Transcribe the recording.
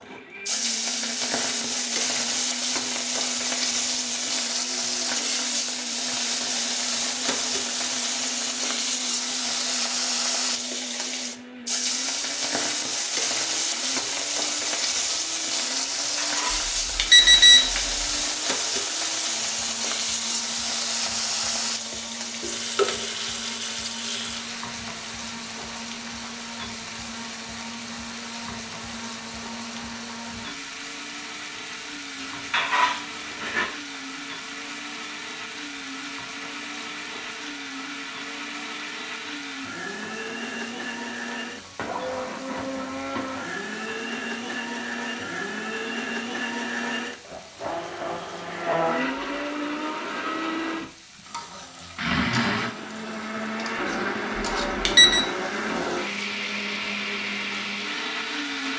(no speech)